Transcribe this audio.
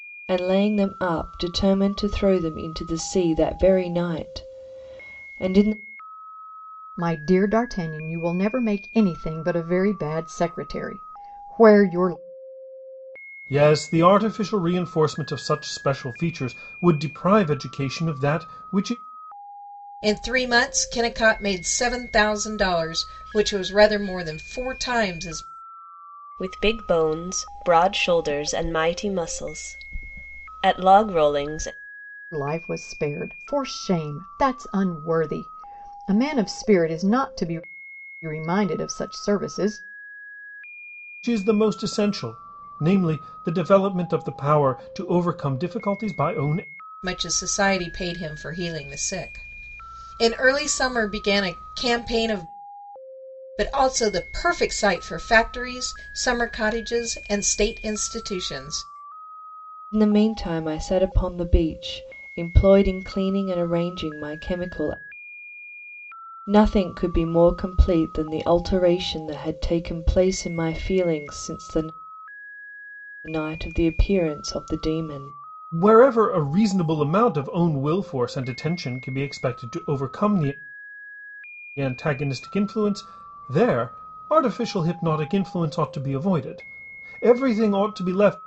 and laying them up determined to throw them into the sea that very night. My dear D'Artagnan, you will never make anything but a very bad secretary. Yes, the artificial reinforcement of such special features would deprive education of that which... In 3 months, Kennicott made $7,000, which was rather more than 4 times as... With big bones, broad shoulders, and mighty muscles. At log rollings... Life was spared. For shame! That's unworthy. A man of spirit is not to be reminded of such services. Which is the most essential, namely, the development of the power to overcome difficulties by own... Much as society paid him for healing the sick. In early summer began a campaign of... but also the perfect site for factories, summer cottages, and state institutions. In the meantime I sat upon the beach, employed in cleaning and arranging my chemical... Nothing could be more complete than the alteration that had taken place in my feelings since the night of the appearance of the demon. Wherever a reasonable amount of own will force and attention can be expected to overcome the antagonistic influence, there artificial hypnotic influence ought to be avoided. Everything ought to be left